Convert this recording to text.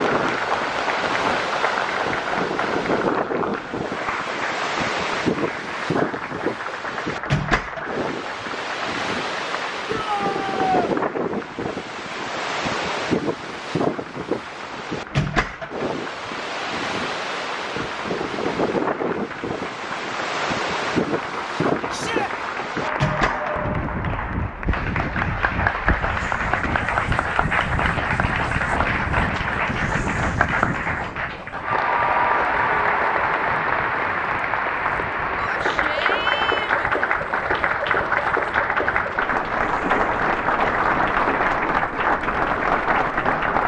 (no speech)